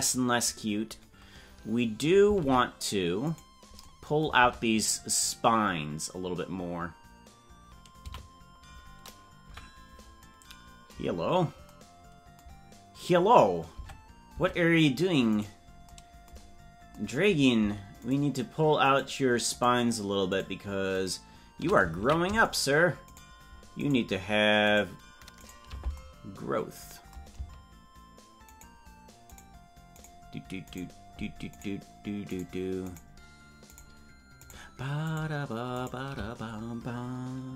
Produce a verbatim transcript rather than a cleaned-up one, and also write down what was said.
less and less cute. We do want to pull out these spines a little bit more. Hello? Hello? What are you doing? Dragon, we need to pull out your spines a little bit because you are growing up, sir. You need to have growth. Do do do do do do do do do. Ba da ba ba da ba ba.